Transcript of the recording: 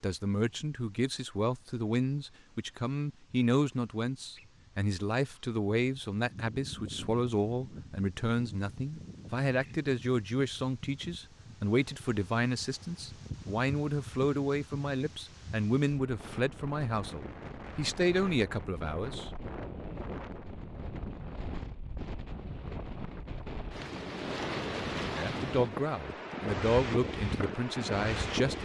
Does the merchant who gives his wealth to the winds, which come he knows not whence, and his life to the waves on that abyss which swallows all and returns nothing? If I had acted as your Jewish song teaches, and waited for divine assistance, wine would have flowed away from my lips, and women would have fled from my household. He stayed only a couple of hours. The dog growled, and the dog looked into the prince's eyes just